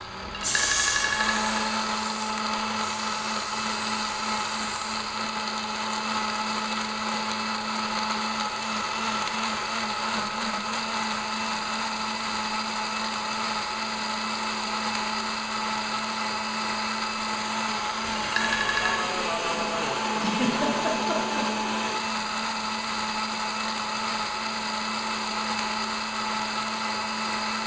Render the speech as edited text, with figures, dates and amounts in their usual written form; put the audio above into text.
(no speech)